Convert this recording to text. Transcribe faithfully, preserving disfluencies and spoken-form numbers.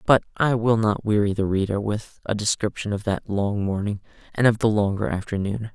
But I will not weary the reader with a description of that long morning and of the longer afternoon.